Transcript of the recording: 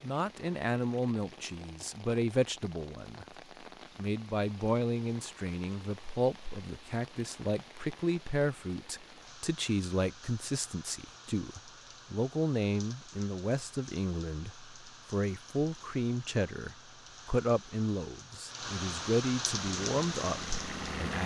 Not an animal milk cheese, but a vegetable one, made by boiling and straining the pulp of the cactus-like prickly pear fruit to cheese-like consistency. 2. Local name in the west of England for a full cream cheddar put up in loaves. It is ready to be warmed up and